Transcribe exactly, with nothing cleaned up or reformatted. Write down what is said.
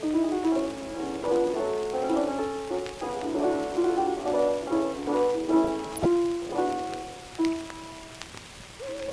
(no speech)